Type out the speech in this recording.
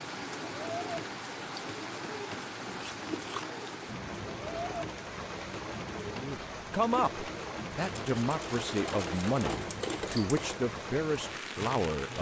Come up! That democracy of money to which the fairest flower